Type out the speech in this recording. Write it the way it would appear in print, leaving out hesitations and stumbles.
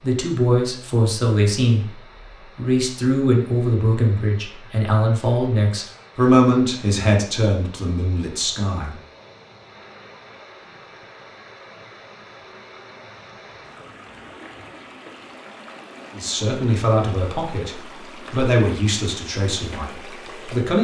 The two boys, for so they seem, raced through and over the broken bridge, and Alan followed next. For a moment, his head turned to the moonlit sky. It certainly fell out of her pocket, but they were useless to Tracy by. The cunning